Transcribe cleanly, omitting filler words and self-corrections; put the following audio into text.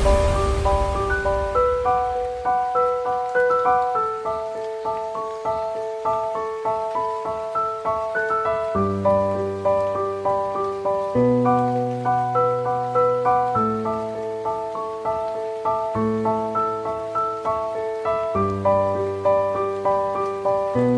(no speech)